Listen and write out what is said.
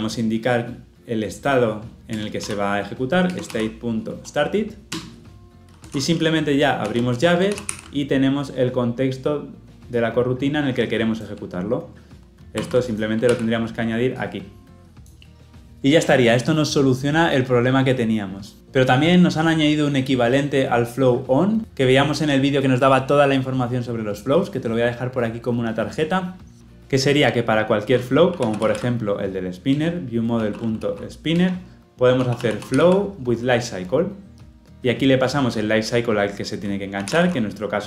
Vamos a indicar el estado en el que se va a ejecutar, state.started, y simplemente ya abrimos llaves y tenemos el contexto de la coroutine en el que queremos ejecutarlo. Esto simplemente lo tendríamos que añadir aquí. Y ya estaría, esto nos soluciona el problema que teníamos. Pero también nos han añadido un equivalente al flow on, que veíamos en el vídeo que nos daba toda la información sobre los flows, que te lo voy a dejar por aquí como una tarjeta, que sería que para cualquier flow, como por ejemplo el del spinner, viewModel.spinner, podemos hacer flow with lifecycle. Y aquí le pasamos el lifecycle al que se tiene que enganchar, que en nuestro caso